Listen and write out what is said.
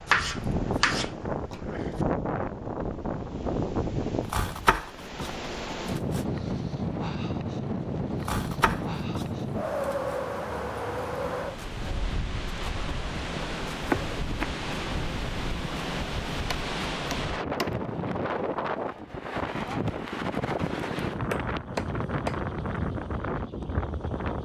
(no speech)